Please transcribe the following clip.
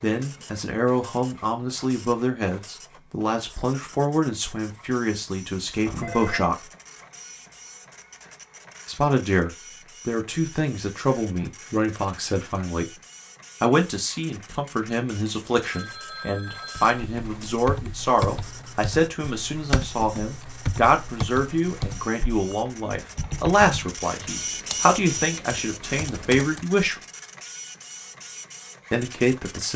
Then, as an arrow hummed ominously above their heads, the lads plunged forward and swam furiously to escape from bowshot. "Spotted Deer, there are two things that trouble me," Running Fox said finally. "I went to see and comfort him in his affliction, and, finding him absorbed in sorrow, I said to him as soon as I saw him, 'God preserve you and grant you a long life.' 'Alas!' replied he, 'how do you think I should obtain the favor you wish?'" Indicate that the